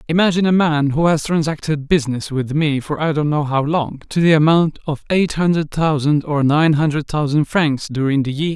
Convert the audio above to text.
Imagine a man who has transacted business with me for I don't know how long, to the amount of 800,000 or 900,000 francs during the year